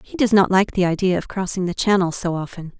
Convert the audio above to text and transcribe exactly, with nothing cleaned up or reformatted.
He does not like the idea of crossing the channel so often.